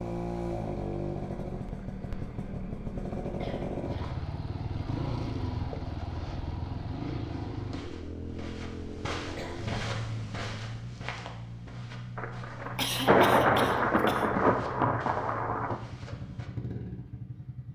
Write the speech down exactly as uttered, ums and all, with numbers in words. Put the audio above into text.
(no speech)